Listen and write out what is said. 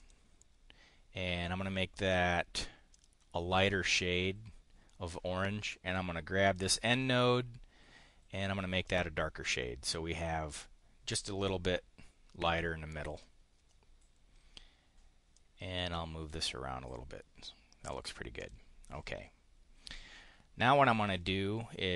and I'm going to make that a lighter shade of orange, and I'm going to grab this end node and I'm going to make that a darker shade, so we have just a little bit lighter in the middle. And I'll move this around a little bit. That looks pretty good. Okay. Now what I'm going to do is